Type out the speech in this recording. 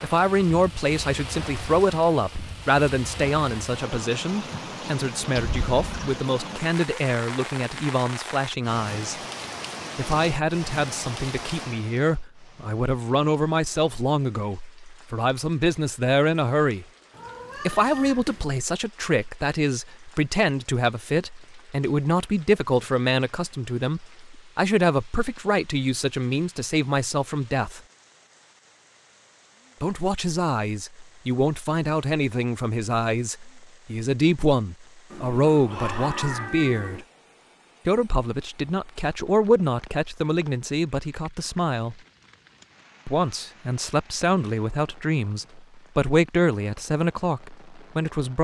If I were in your place, I should simply throw it all up, rather than stay on in such a position, answered Smerdukov with the most candid air, looking at Ivan's flashing eyes. If I hadn't had something to keep me here, I would have run over myself long ago, for I've some business there in a hurry. If I were able to play such a trick, that is, pretend to have a fit, and it would not be difficult for a man accustomed to them, I should have a perfect right to use such a means to save myself from death. Don't watch his eyes. You won't find out anything from his eyes. He is a deep one, a rogue, but watch his beard. Fyodor Pavlovitch did not catch or would not catch the malignancy, but he caught the smile. Once, and slept soundly without dreams, but waked early at 7 o'clock, when it was